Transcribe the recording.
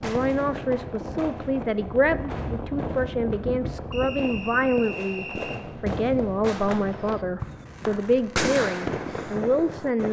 The rhinoceros was so pleased that he grabbed the toothbrush and began scrubbing violently, forgetting all about my father. So the big clearing, and Wilson